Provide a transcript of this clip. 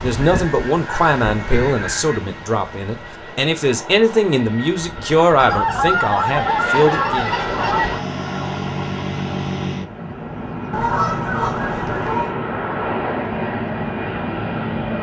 There's nothing but one quinine pill and a Sodamint drop in it, and if there's anything in the music cure, I don't think I'll have it filled again.